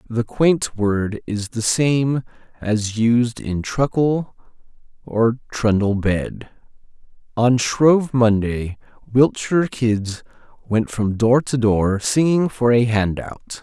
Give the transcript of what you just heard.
The quaint word is the same as used in truckle or trundle bed. On Shrove Monday, Wiltshire kids went from door to door singing for a handout.